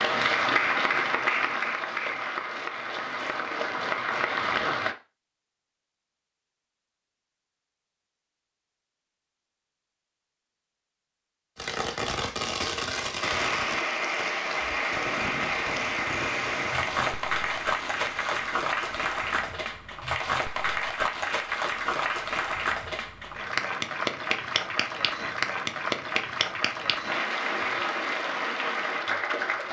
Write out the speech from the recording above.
(no speech)